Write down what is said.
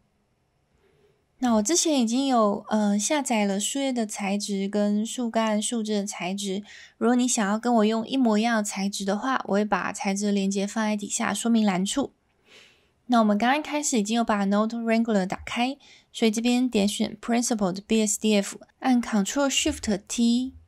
那我之前已经有下载了树叶的材质跟树干、树枝的材质。如果你想要跟我用一模一样的材质的话，我会把材质的连结放在底下说明栏处。那我们刚刚一开始已经有把 Node Wrangler 打开，所以这边点选 Principled BSDF， 按 Ctrl-Shift-T，